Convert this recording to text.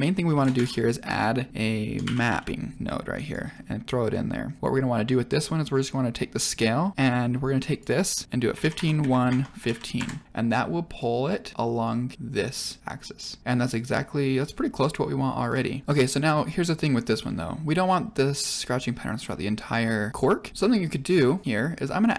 Main thing we want to do here is add a mapping node right here and throw it in there. What we're going to want to do with this one is we're just going to take the scale and we're going to take this and do it 15, 1, 15, and that will pull it along this axis. And that's pretty close to what we want already. Okay, so now here's the thing with this one though. We don't want this scratching patterns throughout the entire cork. Something you could do here is I'm going to